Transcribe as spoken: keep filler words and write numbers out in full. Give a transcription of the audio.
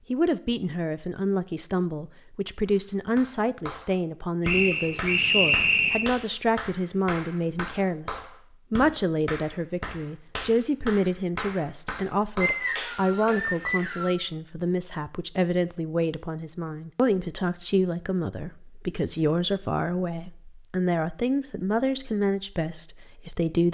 He would have beaten her if an unlucky stumble, which produced an unsightly stain upon the knee of those new shorts, had not distracted his mind and made him careless. Much elated at her victory, Josie permitted him to rest, and offered ironical consolation for the mishap which evidently weighed upon his mind. "I'm going to talk to you like a mother, because yours are far away, and there are things that mothers can manage best if they do